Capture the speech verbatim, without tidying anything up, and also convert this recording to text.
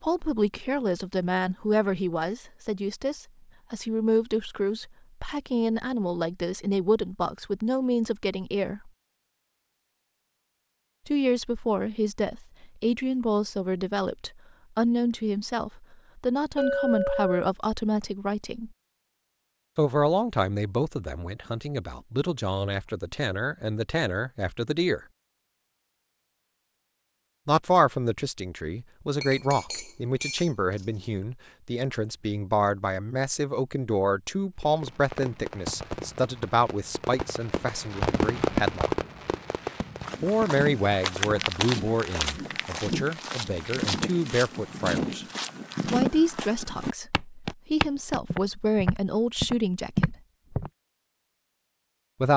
"Palpably careless of the man, whoever he was," said Eustace, as he removed the screws. "Packing an animal like this in a wooden box with no means of getting air." Two years before his death Adrian Borlsover developed, unknown to himself, the not uncommon power of automatic writing. So for a long time they both of them went hunting about, Little John after the tanner, and the tanner after the deer. Not far from the trysting tree was a great rock, in which a chamber had been hewn, the entrance being barred by a massive oaken door two palms' breadth in thickness, studded about with spikes and fastened with a great padlock. Four merry wags were at the Blue Boar Inn, a butcher, a beggar, and two barefoot friars. Why these dress togs? He himself was wearing an old shooting jacket.